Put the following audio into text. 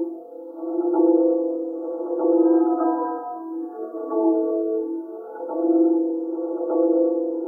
(no speech)